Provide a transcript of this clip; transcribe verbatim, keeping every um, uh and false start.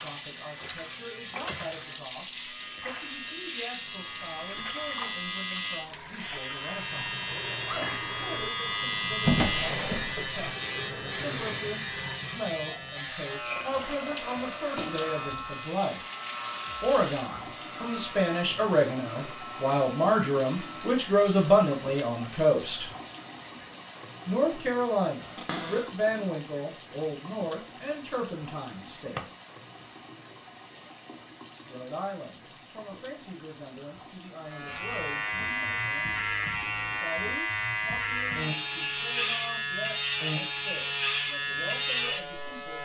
Gothic architecture is not that of the Goths, but the ecclesiastical style enjoyed in England and France before the Renaissance. Supporters of simplicity like hospitality, temperament, smells, and taste are present on the first day of infant life. Oregon, from the Spanish oregano, wild marjoram, which grows abundantly on the coast. North Carolina, Rip Van Winkle, Old North, and Turpentine State. Rhode Island, from a fancied resemblance to the island of Rhodes in Mediterranean. Salud, popular, Suprema, let, let the welfare of the people